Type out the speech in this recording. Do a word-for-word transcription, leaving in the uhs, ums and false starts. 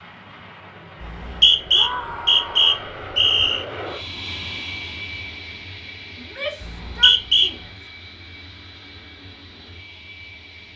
Mister Pink.